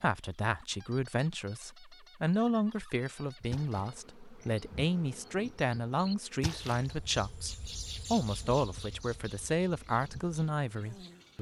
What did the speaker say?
After that she grew adventurous, and no longer fearful of being lost, led Amy straight down a long street lined with shops, almost all of which were for the sale of articles in ivory.